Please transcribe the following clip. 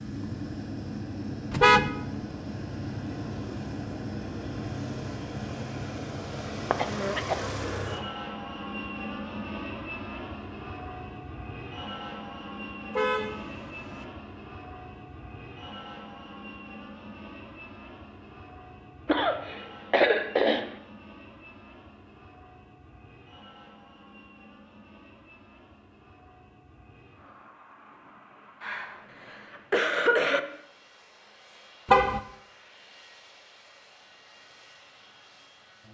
(no speech)